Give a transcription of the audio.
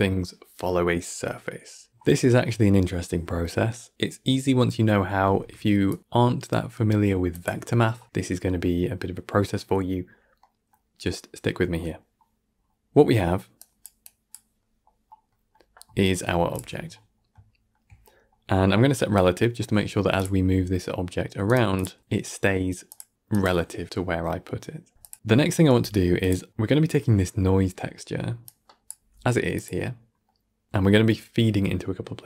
things follow a surface. This is actually an interesting process. It's easy once you know how. If you aren't that familiar with vector math, this is going to be a bit of a process for you. Just stick with me here. What we have is our object. And I'm going to set relative just to make sure that as we move this object around, it stays relative to where I put it. The next thing I want to do is we're going to be taking this noise texture as it is here, and we're going to be feeding it into a couple of